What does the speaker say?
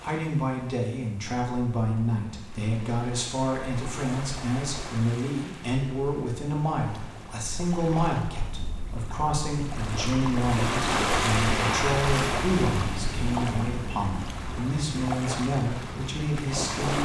hiding by day and traveling by night. They had got as far into France as Neuilly and were within a single mile, Captain, of crossing the German lines, when the patrol of Uhlans came right upon them. In this man's manner, which made his skin